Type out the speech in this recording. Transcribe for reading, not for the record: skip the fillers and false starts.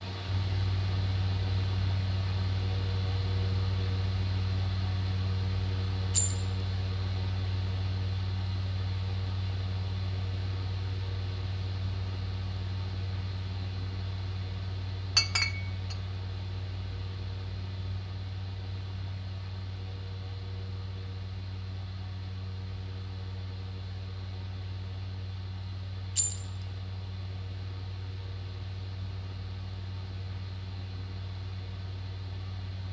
(no speech)